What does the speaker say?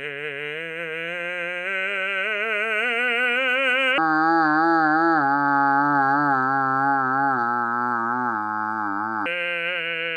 (no speech)